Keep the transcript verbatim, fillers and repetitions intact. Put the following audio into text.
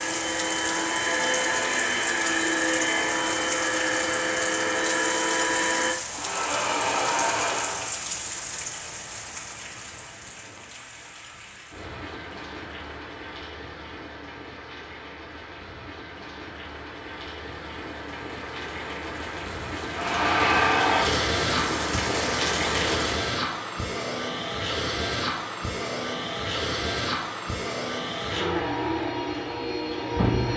(no speech)